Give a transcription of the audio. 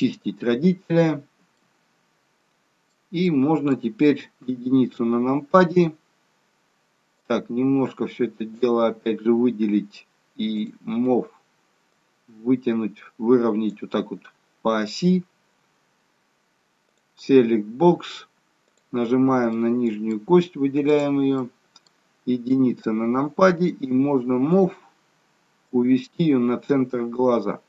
чистить родителя. И можно теперь единицу на нампаде. Так, немножко все это дело опять же выделить и MOV вытянуть, выровнять вот так вот по оси. Select Box. Нажимаем на нижнюю кость, выделяем ее. Единица на нампаде. И можно MOV увести ее на центр глаза.